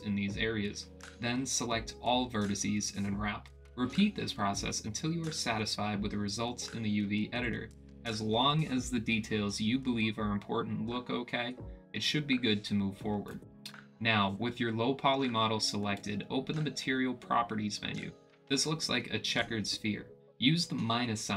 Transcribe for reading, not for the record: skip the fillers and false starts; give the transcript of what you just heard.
in these areas. Then select all vertices and unwrap. Repeat this process until you are satisfied with the results in the UV editor. As long as the details you believe are important look okay, it should be good to move forward. Now, with your low poly model selected, open the Material Properties menu. This looks like a checkered sphere. Use the minus sign